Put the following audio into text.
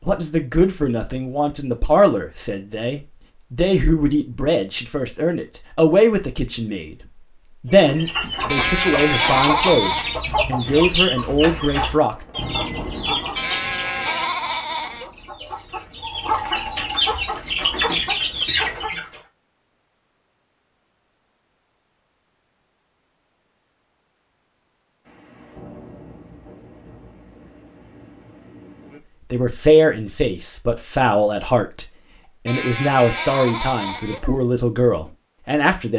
"What does the good-for-nothing want in the parlour?" said they. "They who would eat bread should first earn it. Away with the kitchen maid!" Then they took away her fine clothes, and gave her an old grey frock. They were fair in face, but foul at heart, and it was now a sorry time for the poor little girl. And after this